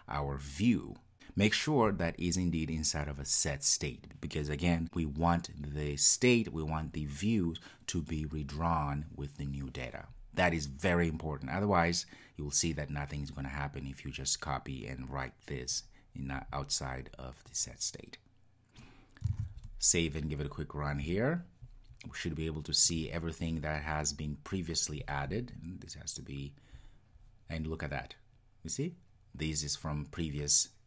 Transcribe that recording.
our view. Make sure that is indeed inside of a set state, because again, we want the state, we want the views to be redrawn with the new data. That is very important. Otherwise, you will see that nothing is going to happen if you just copy and write this outside of the set state. Save and give it a quick run here. We should be able to see everything that has been previously added. This has to be, and look at that. You see? This is from previous